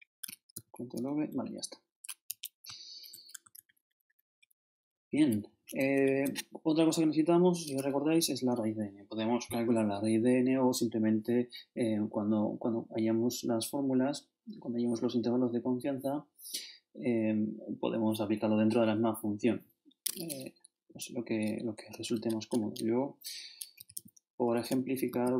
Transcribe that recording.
Control V, vale, ya está. Bien, otra cosa que necesitamos, si os recordáis, es la raíz de n. Podemos calcular la raíz de n o simplemente cuando hayamos las fórmulas, cuando hayamos los intervalos de confianza, podemos aplicarlo dentro de la misma función. Pues lo que resulte más cómodo. Yo, por ejemplificar,